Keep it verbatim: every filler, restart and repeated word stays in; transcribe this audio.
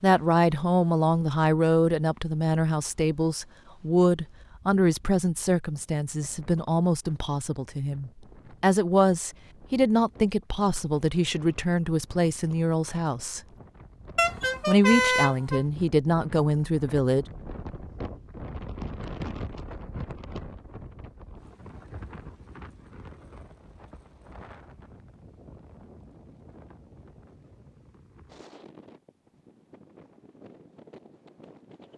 That ride home along the high road and up to the Manor House stables would, under his present circumstances, have been almost impossible to him. As it was, he did not think it possible that he should return to his place in the Earl's house. When he reached Allington, he did not go in through the village.